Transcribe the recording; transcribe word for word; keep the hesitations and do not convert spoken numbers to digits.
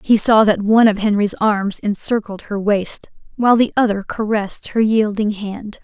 He saw that one of Henry's arms encircled her waist, while the other caressed her yielding hand.